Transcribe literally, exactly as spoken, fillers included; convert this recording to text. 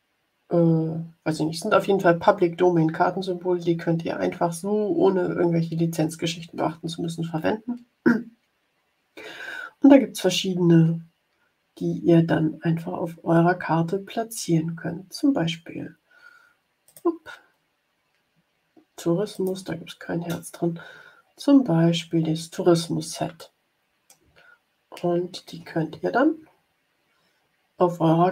Äh, weiß ich nicht, sind auf jeden Fall Public Domain Kartensymbole, die könnt ihr einfach so, ohne irgendwelche Lizenzgeschichten beachten zu müssen, verwenden. Und da gibt es verschiedene, die ihr dann einfach auf eurer Karte platzieren könnt. Zum Beispiel up, Tourismus, da gibt es kein Herz drin. Zum Beispiel das Tourismus-Set. Und die könnt ihr dann auf eurer